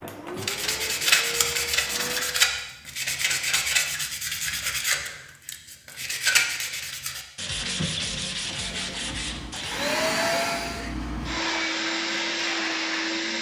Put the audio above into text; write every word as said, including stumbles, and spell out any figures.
(no speech)